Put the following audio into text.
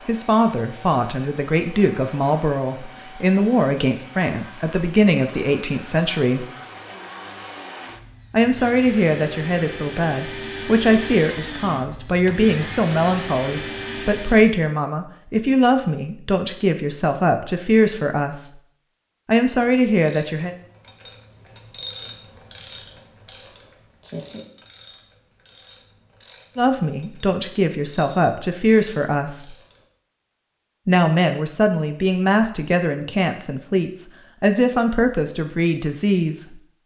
His father fought under the great Duke of Marlborough in the war against France at the beginning of the 18th century. I am sorry to hear that your head is so bad, which I fear is caused by your being so melancholy. But pray, dear mamma, if you love me, don't give yourself up to fears for us. I am sorry to hear that your head... Love me, don't give yourself up to fears for us. Now men were suddenly being massed together in camps and fleets, as if on purpose to breed disease.